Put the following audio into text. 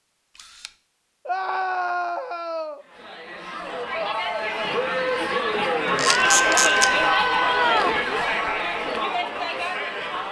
(no speech)